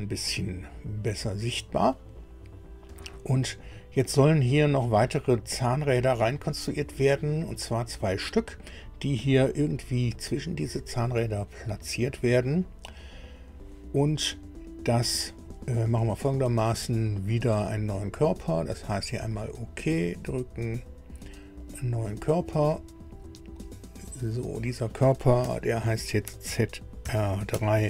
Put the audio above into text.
ein bisschen besser sichtbar. Und jetzt sollen hier noch weitere Zahnräder reinkonstruiert werden, und zwar 2 Stück, die hier irgendwie zwischen diese Zahnräder platziert werden. Und das machen wir folgendermaßen: wieder einen neuen Körper. Das heißt, hier einmal OK drücken, einen neuen Körper. So, dieser Körper, der heißt jetzt ZR3